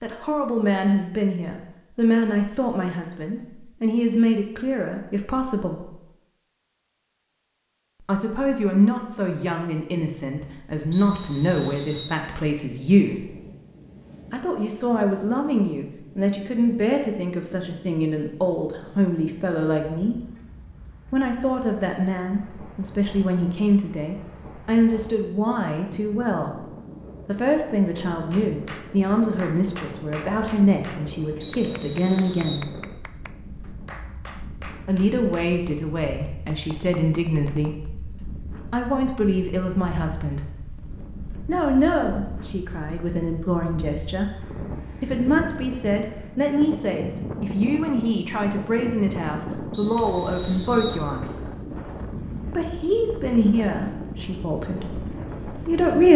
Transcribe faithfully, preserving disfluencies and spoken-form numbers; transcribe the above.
That horrible man has been here, the man I thought my husband, and he has made it clearer, if possible." "I suppose you are not so young and innocent as not to know where this fact places you." "I thought you saw I was loving you, and that you couldn't bear to think of such a thing in an old, homely fellow like me. When I thought of that man, especially when he came today, I understood why too well. The first thing the child knew, the arms of her mistress were about her neck, and she was kissed again and again." Alida waved it away as she said indignantly, "I won't believe ill of my husband." "No, no," she cried with an imploring gesture. "If it must be said, let me say it. If you and he try to brazen it out, the law will open both your eyes." "But he's been here," she faltered. "You don't realize